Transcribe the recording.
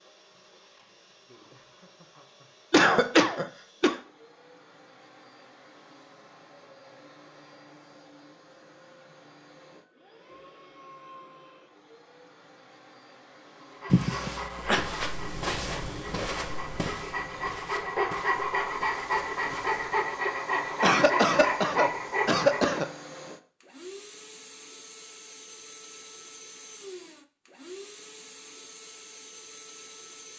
(no speech)